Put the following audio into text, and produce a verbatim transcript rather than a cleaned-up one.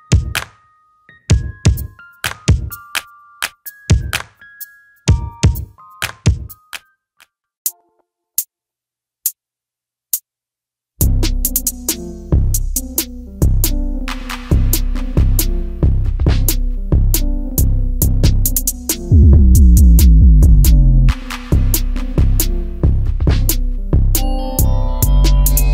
(no speech)